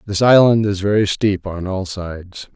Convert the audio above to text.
This island is very steep on all sides.